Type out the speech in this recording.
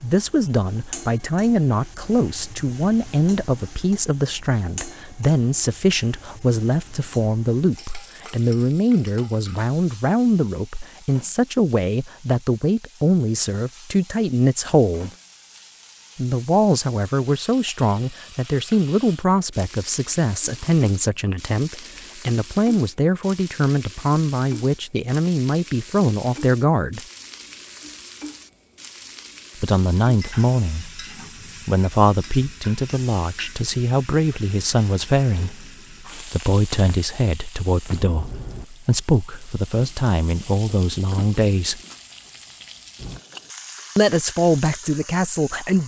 This was done by tying a knot close to one end of a piece of the strand, then sufficient was left to form the loop, and the remainder was wound round the rope in such a way that the weight only served to tighten its hold. The walls, however, were so strong that there seemed little prospect of success attending such an attempt, and a plan was therefore determined upon by which the enemy might be thrown off their guard. But on the 9th morning, when the father peeped into the lodge to see how bravely his son was faring, the boy turned his head toward the door, and spoke for the first time in all those long days. "Let us fall back to the castle and